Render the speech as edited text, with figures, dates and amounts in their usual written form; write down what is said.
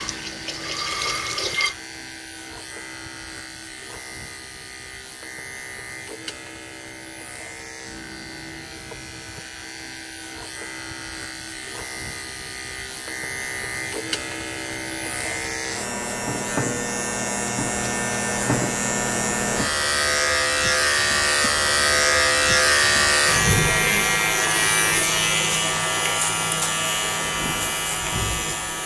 (no speech)